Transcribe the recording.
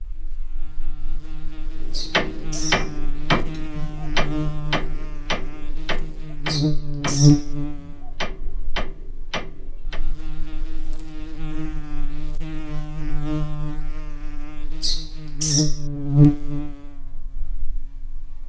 (no speech)